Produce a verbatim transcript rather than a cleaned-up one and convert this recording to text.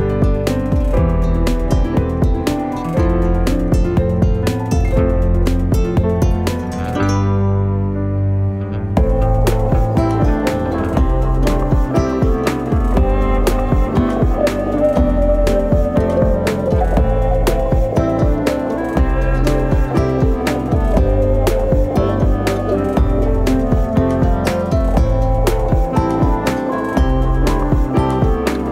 (no speech)